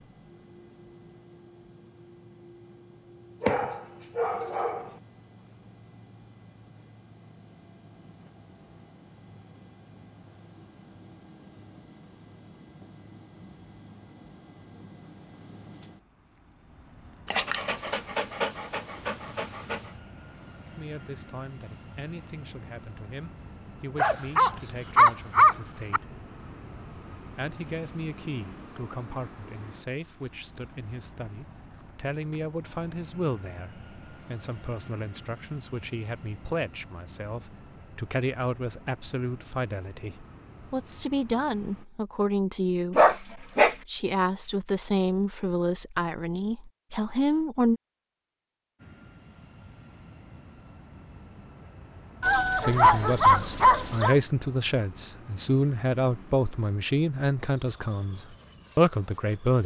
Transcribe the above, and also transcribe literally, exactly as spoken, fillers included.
Me at this time that if anything should happen to him, he wished me to take charge of his estate. And he gave me a key to a compartment in his safe which stood in his study, telling me I would find his will there, and some personal instructions which he had me pledge myself to carry out with absolute fidelity. "What's to be done, according to you?" she asked with the same frivolous irony. "Kill him or..." Bringing some weapons, I hastened to the sheds, and soon had out both my machine and Kantor's cons, circled the great building,